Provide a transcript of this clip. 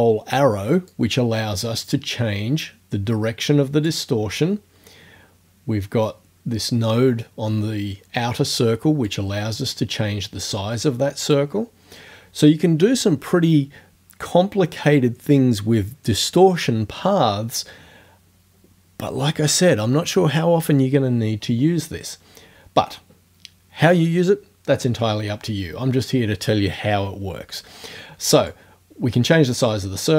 whole arrow, which allows us to change the direction of the distortion. We've got this node on the outer circle, which allows us to change the size of that circle. So you can do some pretty complicated things with distortion paths, but like I said, I'm not sure how often you're going to need to use this. But how you use it, that's entirely up to you. I'm just here to tell you how it works. So we can change the size of the circle.